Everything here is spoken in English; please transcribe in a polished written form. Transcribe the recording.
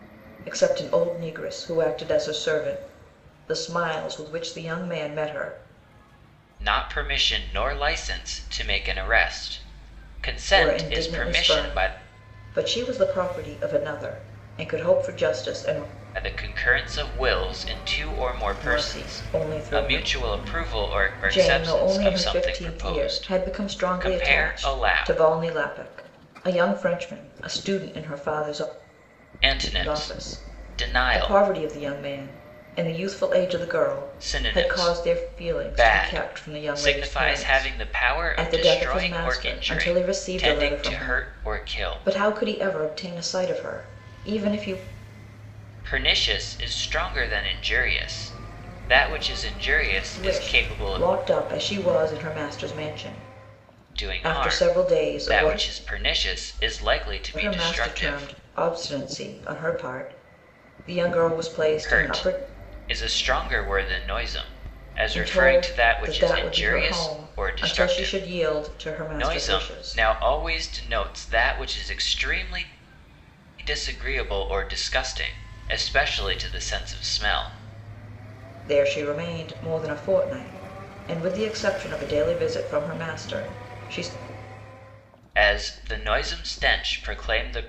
except an old Negress who acted as her servant. The smiles with which the young man met her. Not permission nor license to make an arrest. Consent is permission by... But she was the property of another, and could hope for justice and... by the concurrence of wills in 2 or more persons, a mutual approval or acceptance of something proposed. Had become strongly attached to Volney Lapuc, a young Frenchman, a student in her father's office. Denial. The poverty of the young man and the youthful age of the girl had caused their feelings to be kept from the young lady's signifies having the power of destroying or injuring, until he received a letter from her. Hurt or kill. But how could he ever obtain a sight of her, even if you... Pernicious is stronger than injurious. That which is injurious is capable of... locked up as she was in her master's mansion. Doing harm. After several days that which is pernicious is likely to be destructive. Her master termed obstinacy on her part. The young girl was placed in an upper... is a stronger word than noisome, as referring to that which is injurious or destructive. Until she should yield to her master's wishes. Now always denotes that which is extremely disagreeable or disgusting, especially to the sense of smell. There she remained more than a fortnight, and with the exception of a daily visit from her master, she... as the noisome stench proclaimed the